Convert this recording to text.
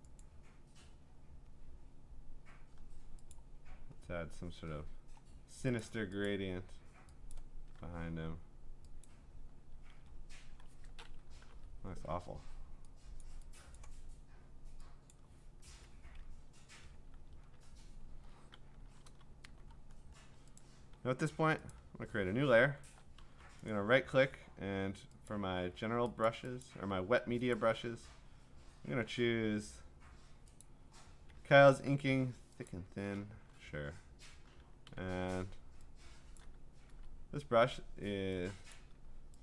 Let's add some sort of sinister gradient behind him. That's awful. Now at this point, I'm going to create a new layer. I'm going to right click, and for my general brushes, or my wet media brushes, I'm going to choose Kyle's Inking Thick and Thin. Sure. And this brush is